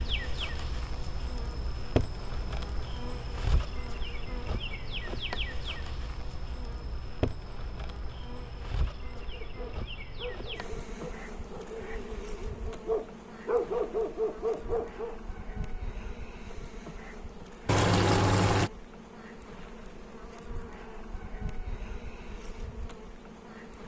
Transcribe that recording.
(no speech)